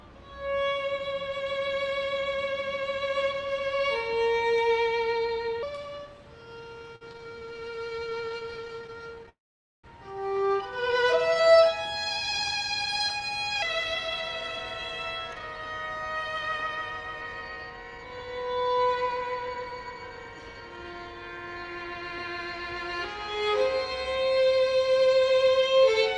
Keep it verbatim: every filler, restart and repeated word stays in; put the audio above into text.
(no speech)